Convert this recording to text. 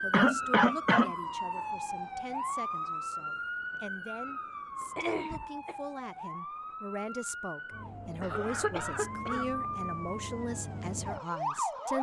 They stood looking at each other for some 10 seconds or so, and then, still looking full at him, Miranda spoke, and her voice was as clear and emotionless as her eyes.